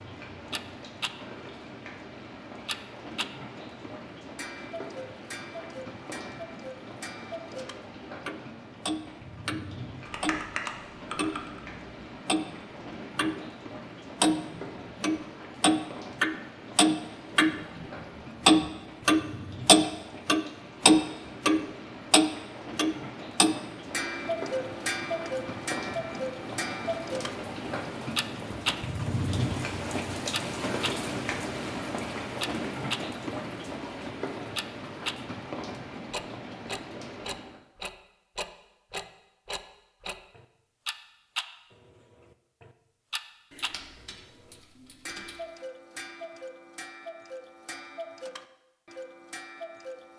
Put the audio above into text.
(no speech)